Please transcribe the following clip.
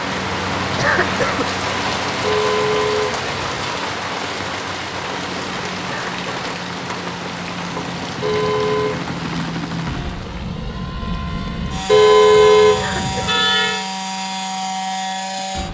(no speech)